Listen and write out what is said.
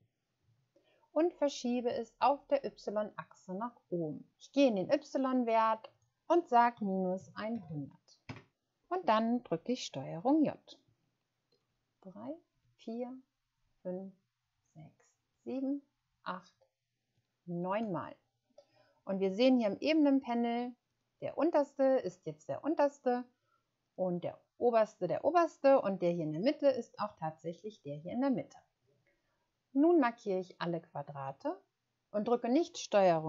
und verschiebe es auf der y-Achse nach oben. Ich gehe in den y-Wert und sage minus 100. Und dann drücke ich STRG J. 3, 4, 5, 6, 7, 8, 9 Mal. Und wir sehen hier im Ebenenpanel, der unterste ist jetzt der unterste und der oberste und der hier in der Mitte ist auch tatsächlich der hier in der Mitte. Nun markiere ich alle Quadrate und drücke nicht STRG